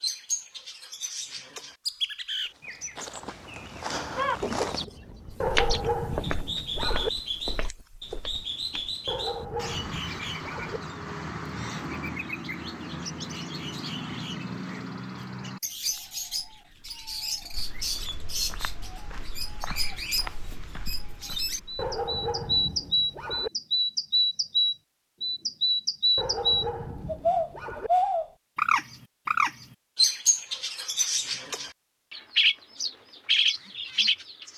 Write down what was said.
(no speech)